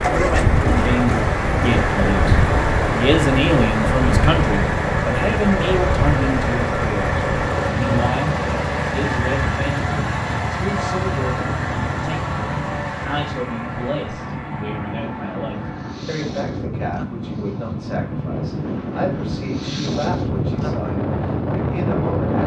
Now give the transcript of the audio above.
He is an alien from his country, but having never turned into a creole. Meanwhile, his red family, three soldiers, I shall be blessed to wear out my life. Carry back the cat which you would not sacrifice. I perceived she laughed when she saw him, and in a moment